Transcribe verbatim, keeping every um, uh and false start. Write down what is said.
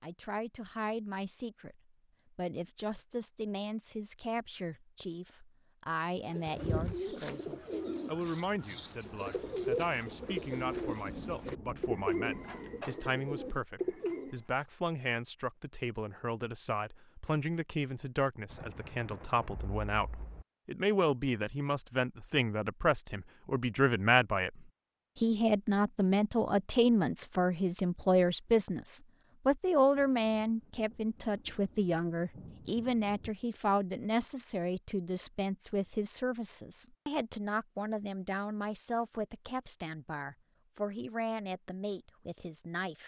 I tried to hide my secret, but if justice demands his capture, Chief, I am at your disposal." "I will remind you," said Blood, "that I am speaking not for myself, but for my men." His timing was perfect. His back-flung hand struck the table and hurled it aside, plunging the cave into darkness as the candle toppled and went out. It may well be that he must vent the thing that oppressed him, or be driven mad by it. He had not the mental attainments for his employer's business, but the older man kept in touch with the younger, even after he found it necessary to dispense with his services. I had to knock one of them down myself with a capstan bar, for he ran at the mate with his knife.